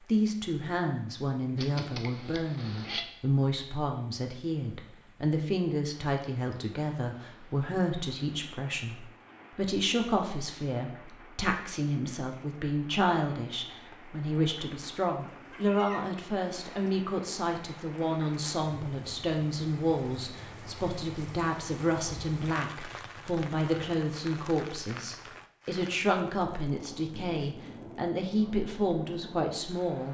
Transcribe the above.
These two hands, one in the other, were burning. The moist palms adhered, and the fingers, tightly held together, were hurt at each pressure. But he shook off his fear, taxing himself with being childish when he wished to be strong. Laurent at first only caught sight of the wan ensemble of stones and walls, spotted with dabs of russet and black, formed by the clothes and corpses. It had shrunk up in its decay, and the heap it formed was quite small.